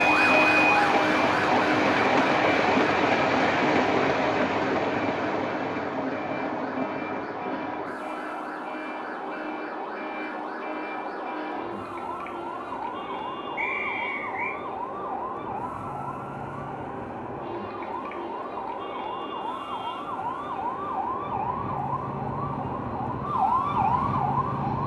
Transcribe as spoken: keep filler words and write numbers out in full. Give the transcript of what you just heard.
(no speech)